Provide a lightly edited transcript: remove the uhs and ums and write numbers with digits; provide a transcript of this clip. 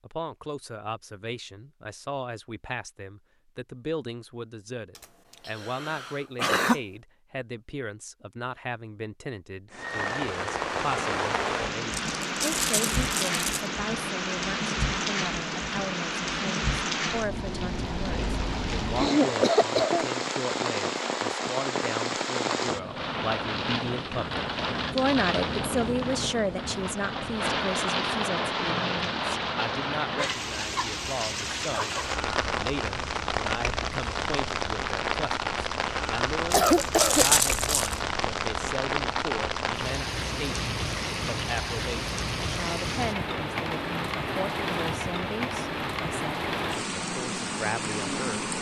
Upon closer observation, I saw as we passed them that the buildings were deserted, and while not greatly decayed, had the appearance of not having been tenanted for years, possibly for ages. This showed before that bystander worked to take the letter of elements and things, or of her taunting words. The walk came short legs and squatted down before the girl like an obedient puppet. Floor nodded, but Sylvia was sure that she was not pleased at Grace's refusal to be honest. I did not recognize the applause as such. Later, when I had become acquainted with their customs, I learned that I had won what they seldom accord manifestations of approbation. All depends on the report of your assemblies, I said. The course of gravity on Earth